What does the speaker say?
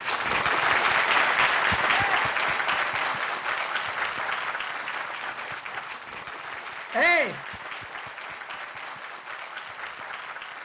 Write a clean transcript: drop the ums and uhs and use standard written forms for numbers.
Hey!